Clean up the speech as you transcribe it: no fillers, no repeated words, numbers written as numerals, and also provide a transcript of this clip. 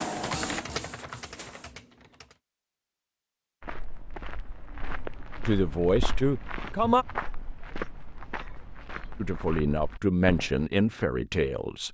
To the voice to come up. Beautiful enough to mention in fairy tales.